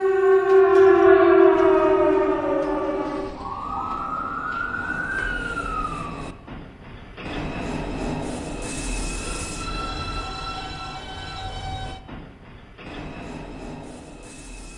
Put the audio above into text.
(no speech)